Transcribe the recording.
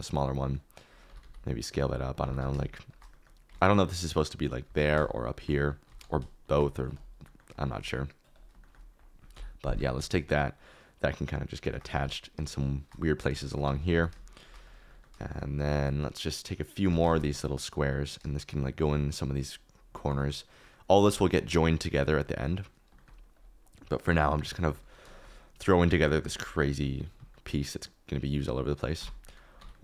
smaller one. Maybe scale that up. I don't know. Like, I don't know if this is supposed to be like there or up here or both, or I'm not sure. But yeah, let's take that. That can kind of just get attached in some weird places along here. And then let's just take a few more of these little squares, and this can like go in some of these corners. All this will get joined together at the end. But for now, I'm just kind of throwing together this crazy piece that's going to be used all over the place.